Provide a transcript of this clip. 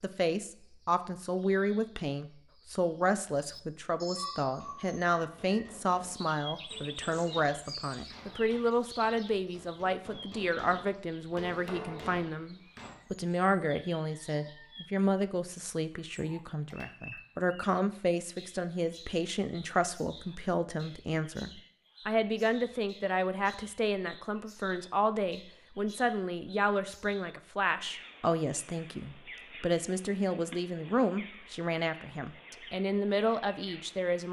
The face, often so weary with pain, so restless with troublous thought, had now the faint, soft smile of eternal rest upon it. The pretty little spotted babies of Lightfoot the deer are victims whenever he can find them. But to Margaret he only said, "If your mother goes to sleep, be sure you come directly." But her calm face fixed on his, patient and trustful, compelled him to answer. I had begun to think that I would have to stay in that clump of ferns all day, when suddenly Yowler sprang like a flash. "Oh yes, thank you." But as Mr. Hill was leaving the room, she ran after him. And in the middle of each there is a